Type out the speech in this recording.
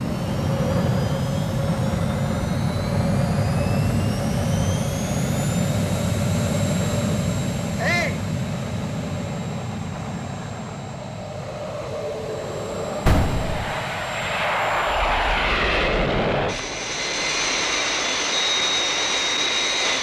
(no speech)